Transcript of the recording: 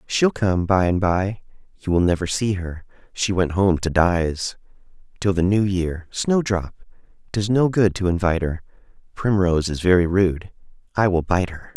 She'll come by and by. You will never see her. She went home to dyes. Till the new year, Snowdrop. 'Tis no good to invite her. Primrose is very rude. I will bite her.